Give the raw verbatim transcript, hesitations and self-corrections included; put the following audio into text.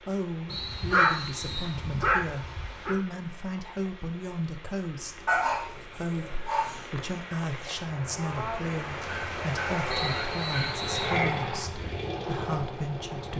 Oh, leaving disappointment here, will none find hope on yonder coast? Hope, which on earth shines never clear, and oft in clouds is foremost. The heart ventured to